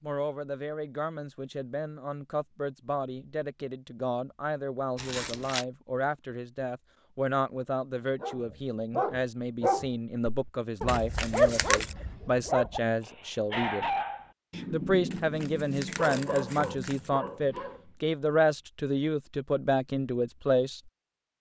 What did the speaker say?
Moreover, the very garments which had been on Cuthbert's body, dedicated to God, either while he was alive or after his death, were not without the virtue of healing, as may be seen in the book of his life and miracles, by such as shall read it. The priest, having given his friend as much as he thought fit, gave the rest to the youth to put back into its place.